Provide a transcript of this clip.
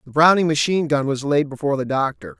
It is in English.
The Browning machine gun was laid before the doctor.